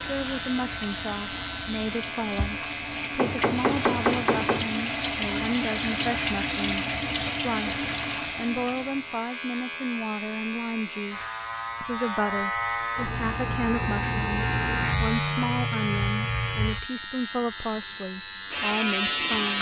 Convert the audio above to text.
Stir with the mushroom sauce made as follows: take a small bottle of rustling or 1 dozen fresh mushrooms, sliced, and boil them 5 minutes in water and lime juice, 2 ounces of butter, with half a can of mushrooms, 1 small onion, and a teaspoonful of parsley, all minced fine.